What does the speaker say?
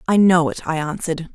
I know it, I answered.